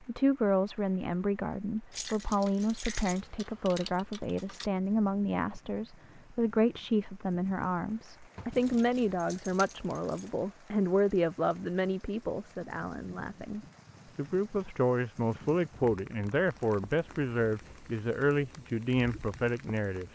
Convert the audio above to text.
The two girls were in the Embry garden, where Pauline was preparing to take a photograph of Ada standing among the asters, with a great sheaf of them in her arms. "I think many dogs are much more lovable, and worthy of love than many people," said Alan, laughing. The group of stories most fully quoted, and therefore best preserved, is the early Judean prophetic narratives.